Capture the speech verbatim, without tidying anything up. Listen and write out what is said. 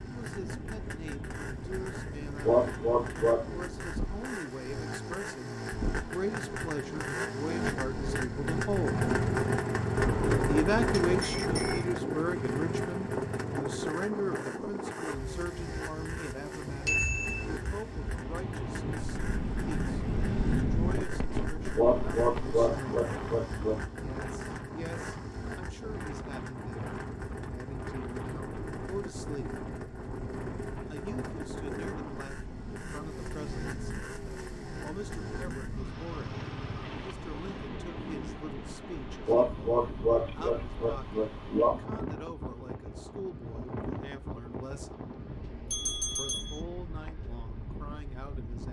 was his pet name Dearest Dan What, what, what? was his only way of expressing greatest pleasure his boyish heart is able to hold. The evacuation of Petersburg and Richmond, the surrender of the principal insurgent army at Appomattox, the hope of righteousness and peace, the joyous expression what, what, what, what, what, what? Yes, yes, I'm sure it was happening there. Having to go to sleep. A youth who stood near the platform in front of the president said, while Mister Everett was boring, Mister Lincoln took his little speech as what, what, what, out of his pocket and conned it over like a schoolboy with a half-learned lesson. For the whole night long, crying out in his